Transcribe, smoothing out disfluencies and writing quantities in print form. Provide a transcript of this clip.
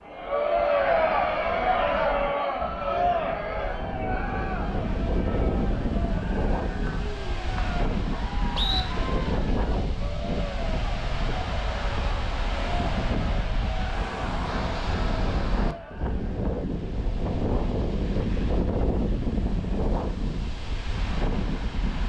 (no speech)